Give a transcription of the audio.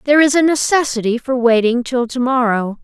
There is a necessity for waiting till tomorrow.